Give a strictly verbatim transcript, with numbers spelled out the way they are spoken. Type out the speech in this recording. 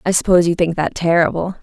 I suppose you think that terrible.